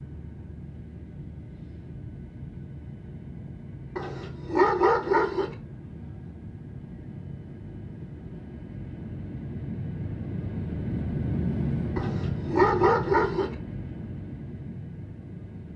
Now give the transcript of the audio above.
(no speech)